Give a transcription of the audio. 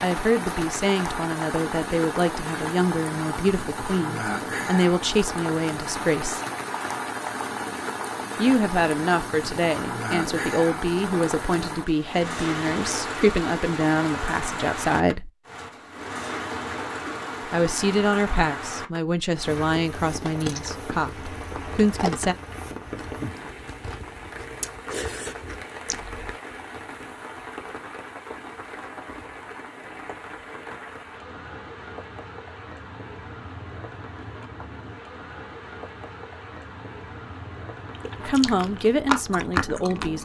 I have heard the bees saying to one another that they would like to have a younger and more beautiful queen, and they will chase me away in disgrace." "You have had enough for today," answered the old bee, who was appointed to be head bee nurse, creeping up and down in the passage outside. I was seated on our packs, my Winchester lying across my knees, cocked. Coonskin sat. Come home, give it in smartly to the old bees.